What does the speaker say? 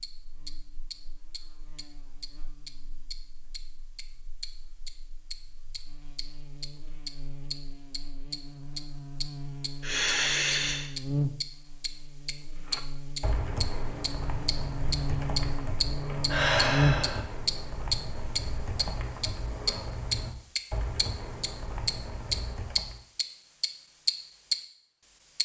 (no speech)